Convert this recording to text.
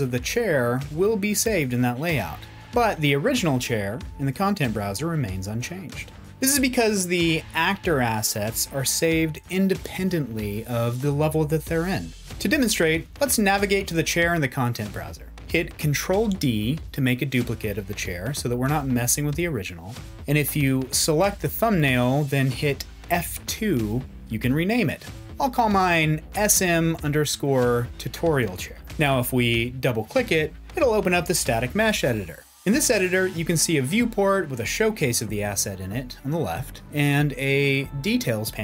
of the chair will be saved in that layout, but the original chair in the content browser remains unchanged. This is because the actor assets are saved independently of the level that they're in. To demonstrate, let's navigate to the chair in the content browser. Hit Ctrl-D to make a duplicate of the chair so that we're not messing with the original. And if you select the thumbnail, then hit F2, you can rename it. I'll call mine SM_tutorial chair. Now, if we double click it, it'll open up the static mesh editor. In this editor, you can see a viewport with a showcase of the asset in it on the left and a details panel